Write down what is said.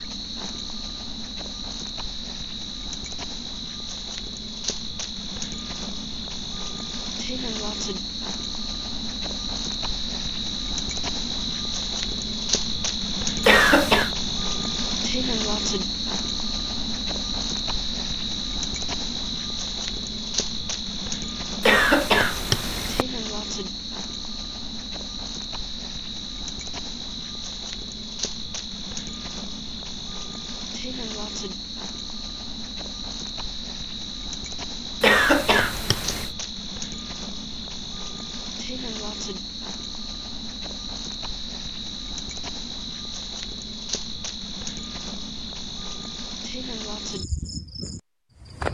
Taking lots of